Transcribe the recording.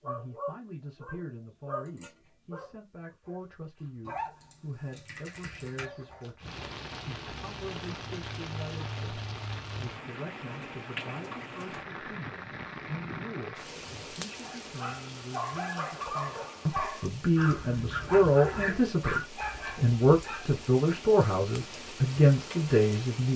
When he finally disappeared in the Far East, he sent back 4 trusty youths who had ever shared his fortune. He tolerably twisted knighthood, with directions to divide the first between them, and rule that he should return and resume the power. The bee and the squirrel anticipate, and work to fill their storehouses against the days of need.